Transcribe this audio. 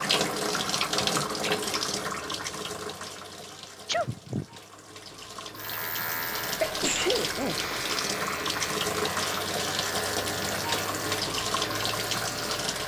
(no speech)